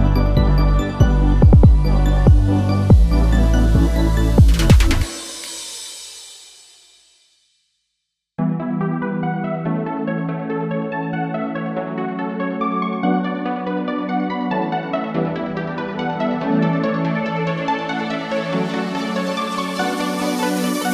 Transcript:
(no speech)